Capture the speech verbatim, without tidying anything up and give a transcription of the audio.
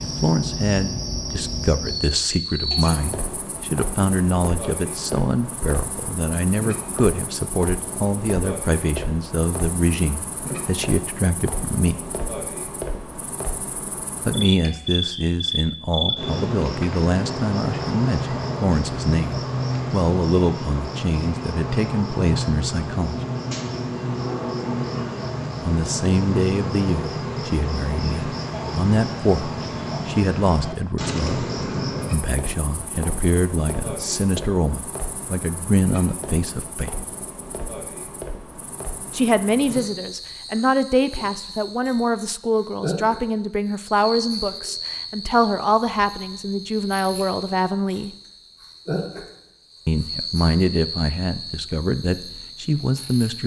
Florence had discovered this secret of mine. I should have found her knowledge of it so unbearable that I never could have supported all the other privations of the regime that she extracted from me. But me, as this is in all probability the last time I shall mention Florence's name, well, a little on the change that had taken place in her psychology. On the same day of the year she had married me, on that fourth, she had lost Edward's love, and Bagshaw had appeared like a sinister omen, like a grin on the face of fate. She had many visitors, and not a day passed without one or more of the schoolgirls dropping in to bring her flowers and books, and tell her all the happenings in the juvenile world of Avonlea. I'd have minded if I had discovered that she was the mistress